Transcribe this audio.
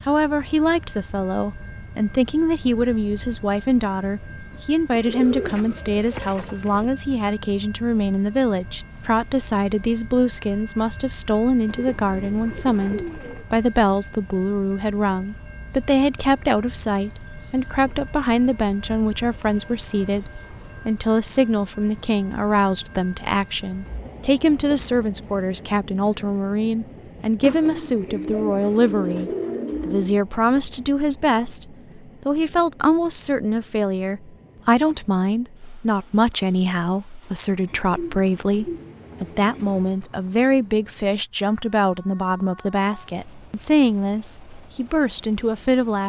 However, he liked the fellow, and thinking that he would amuse his wife and daughter, he invited him to come and stay at his house as long as he had occasion to remain in the village. Trot decided these Blueskins must have stolen into the garden when summoned by the bells the Boolooroo had rung, but they had kept out of sight and crept up behind the bench on which our friends were seated until a signal from the king aroused them to action. "Take him to the servants' quarters, Captain Ultramarine, and give him a suit of the royal livery." The vizier promised to do his best, though he felt almost certain of failure. "I don't mind. Not much, anyhow," asserted Trot bravely. At that moment, a very big fish jumped about in the bottom of the basket. And saying this, he burst into a fit of laughter